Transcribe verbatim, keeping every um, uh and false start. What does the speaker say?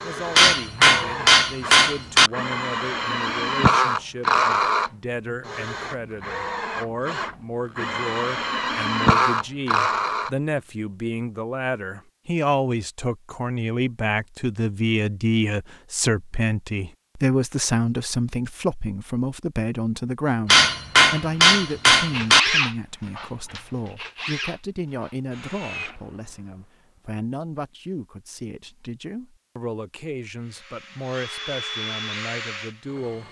was already hinted they stood to one another in the relationship of debtor and creditor, or mortgagor and mortgagee, the nephew being the latter. He always took Cornelie back to the Via dei Serpenti. There was the sound of something flopping from off the bed onto the ground, and I knew that the thing was coming at me across the floor. You kept it in your inner drawer, Paul Lessingham, where none but you could see it, did you? Several occasions, but more especially on the night of the duel.